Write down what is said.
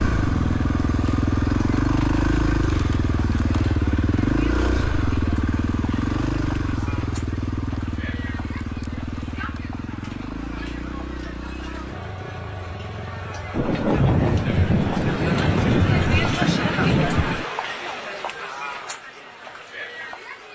(no speech)